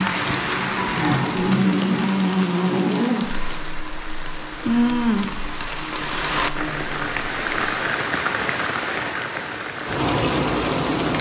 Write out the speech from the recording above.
(no speech)